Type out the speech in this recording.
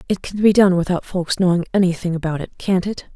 It can be done without folks knowing anything about it, can't it?